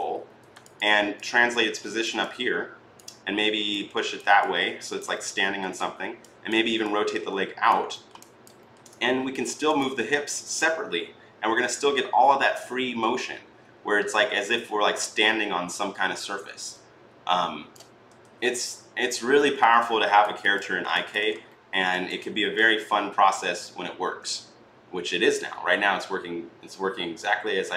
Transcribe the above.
and translate its position up here, and maybe push it that way so it's like standing on something, and maybe even rotate the leg out. And we can still move the hips separately, and we're going to still get all of that free motion where it's like as if we're like standing on some kind of surface. It's really powerful to have a character in IK, and it could be a very fun process when it works, which it is now. Right now it's working exactly as